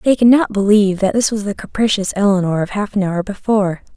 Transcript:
They could not believe that this was the capricious Eleanor of half an hour before.